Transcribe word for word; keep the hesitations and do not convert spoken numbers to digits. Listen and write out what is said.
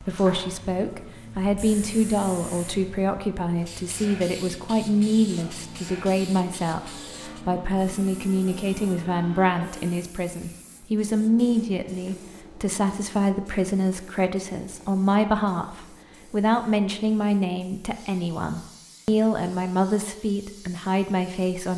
Before she spoke, I had been too dull or too preoccupied to see that it was quite needless to degrade myself by personally communicating with Van Brandt in his prison. He was immediately to satisfy the prisoner's creditors on my behalf, without mentioning my name to anyone. Kneel at my mother's feet and hide my face on